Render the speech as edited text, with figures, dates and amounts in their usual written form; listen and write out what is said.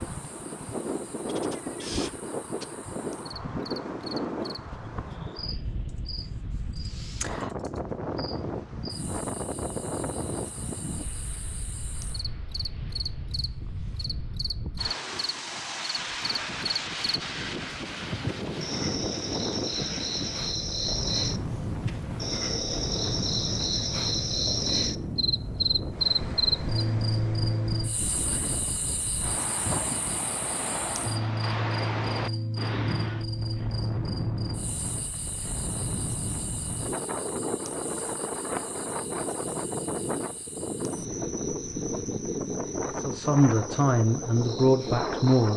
Some of the time and the Broadback Moor.